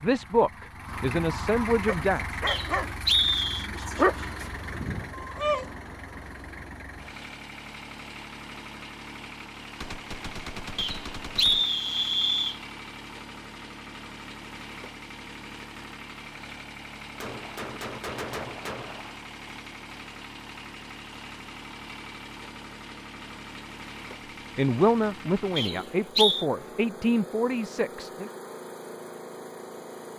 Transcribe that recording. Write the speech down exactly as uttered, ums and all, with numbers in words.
This book is an assemblage of death. In Vilna, Lithuania, April fourth, eighteen forty-six.